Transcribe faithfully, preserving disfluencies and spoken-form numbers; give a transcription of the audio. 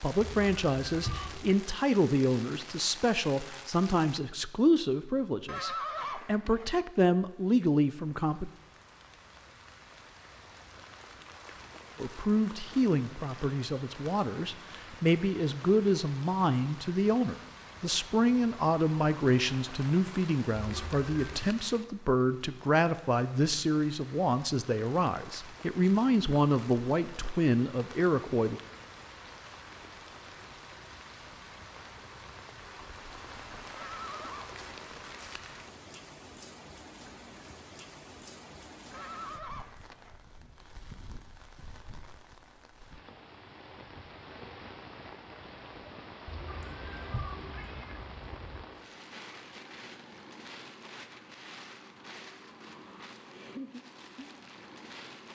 Public franchises entitle the owners to special, sometimes exclusive privileges, and protect them legally from competition. Approved healing properties of its waters may be as good as a mine to the owner. The spring and autumn migrations to new feeding grounds are the attempts of the bird to gratify this series of wants as they arise. It reminds one of the white twin of Iroquois